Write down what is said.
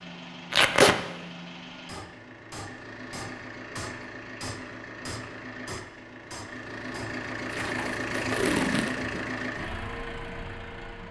(no speech)